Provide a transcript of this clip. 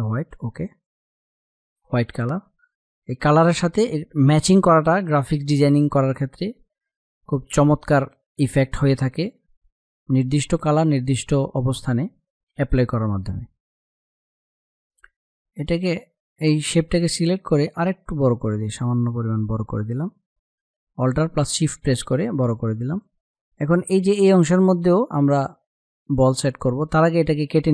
White, ওকে, white colour. এই কালারের সাথে ম্যাচিং করাটা গ্রাফিক্স ডিজাইনিং করার ক্ষেত্রে খুব চমৎকার ইফেক্ট হয়ে থাকে, নির্দিষ্ট কালার নির্দিষ্ট অবস্থানে অ্যাপ্লাই করার মাধ্যমে। এটাকে এই শেপটাকে সিলেক্ট করে আরেকটু বড় করে দিই, সামান্য পরিমাণ বড় করে দিলাম, অল্টার প্লাস শিফট প্রেস করে বড় করে দিলাম। এখন এই যে এই অংশের মধ্যেও আমরা বল সেট করব, তার আগে এটাকে কেটে